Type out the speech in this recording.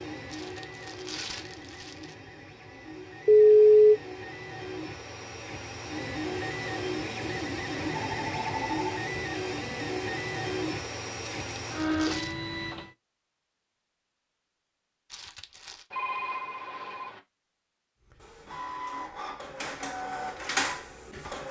(no speech)